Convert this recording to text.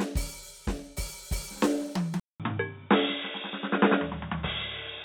(no speech)